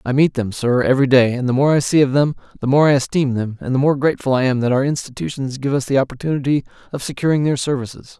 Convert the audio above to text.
I meet them, sir, every day, and the more I see of them, the more I esteem them, and the more grateful I am that our institutions give us the opportunity of securing their services.